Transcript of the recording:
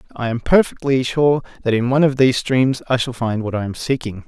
I am perfectly sure that in one of these streams I shall find what I am seeking.